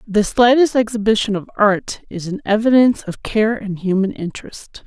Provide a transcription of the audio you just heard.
The slightest exhibition of art is an evidence of care and human interest.